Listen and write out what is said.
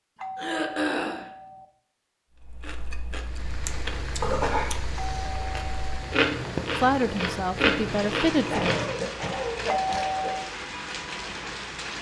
Flattered himself would be better fitted for it.